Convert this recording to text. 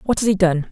What has he done?